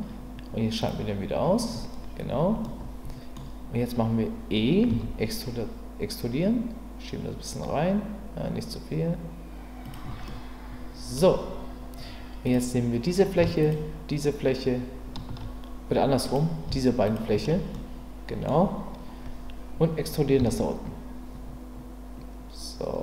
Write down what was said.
Und jetzt schalten wir den wieder aus. Genau. Und jetzt machen wir E, extrudieren. Schieben das ein bisschen rein. Nicht zu viel. So. Und jetzt nehmen wir diese Fläche, oder andersrum, diese beiden Flächen. Genau. Und extrudieren das da unten. So.